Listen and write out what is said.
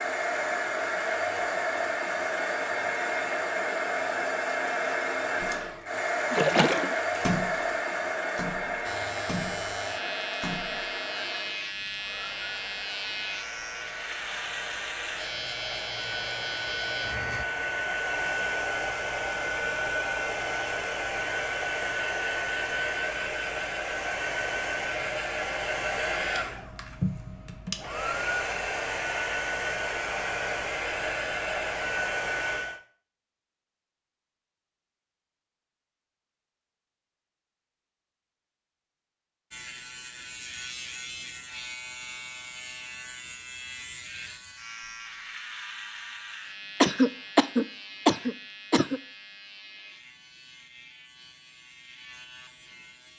(no speech)